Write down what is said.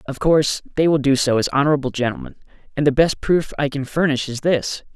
Of course, they will do so as honorable gentlemen, and the best proof I can furnish is this.